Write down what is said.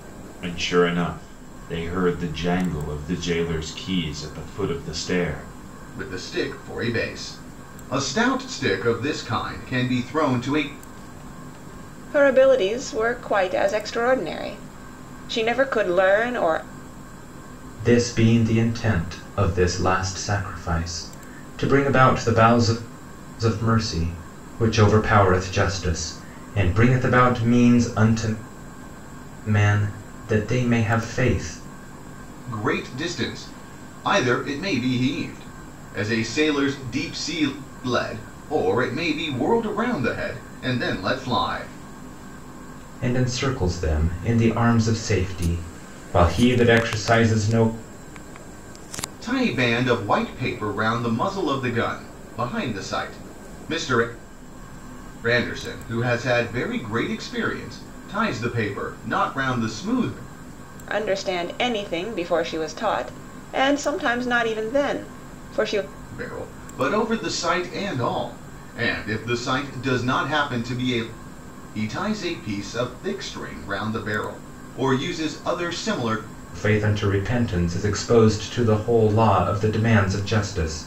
And sure enough, they heard the jangle of the jailer's keys at the foot of the stair. With the stick for a base. A stout stick of this kind can be thrown to a... Her abilities were quite as extraordinary. She never could learn or... This being the intent of this last sacrifice, to bring about the bowels of mercy, which overpowereth justice, and bringeth about means unto men, that they may have faith. Great distance. Either it may be heaved, as a sailor's deep-sea lead, or it may be whirled around the head, and then let fly. And encircles them in the arms of safety, while he that exercises no... Tie a band of white paper round the muzzle of the gun, behind the sight. Mr. Anderson, who has had very great experience, ties the paper, not round the smooth... Understand anything before she was taught, and sometimes not even then, for she... Barrel, but over the sight and all. And if the sight does not happen to be a... He ties a piece of thick string round the barrel, or uses other similar... Faith unto repentance is exposed to the whole law of the demands of justice.